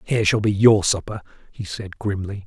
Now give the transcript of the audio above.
"Here shall be your supper," he said grimly.